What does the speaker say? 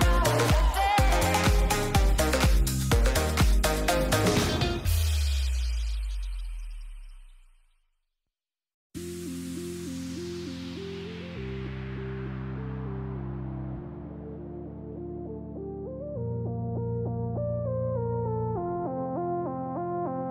(no speech)